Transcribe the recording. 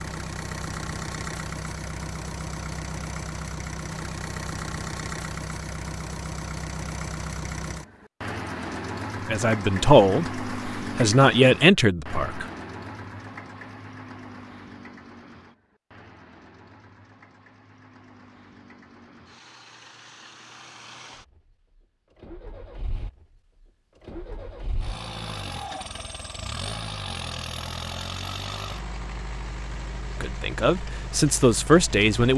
as I've been told, has not yet entered the park. Could think of, since those first days when it